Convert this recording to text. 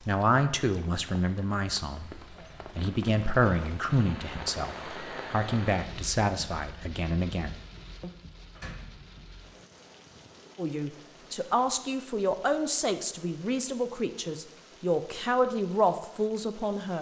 Now I too must remember my song." And he began purring and crooning to himself, harking back dissatisfied again and again. "For you to ask you for your own sakes to be reasonable creatures, your cowardly wrath falls upon her.